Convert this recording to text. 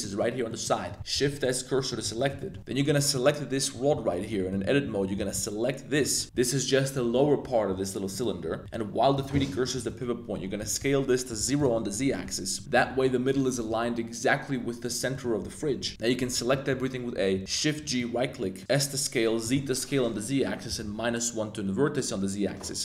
is right here on the side. Shift S cursor to selected. Then you're gonna select this rod right here, and in edit mode you're gonna select this. This is just the lower part of this little cylinder, and while the 3D cursor is the pivot point, you're gonna scale this to 0 on the Z-axis. That way the middle is aligned exactly with the center of the fridge. Now you can select everything with A, Shift G, right click, S to scale, Z to scale on the Z-axis, and -1 to invert this on the Z-axis.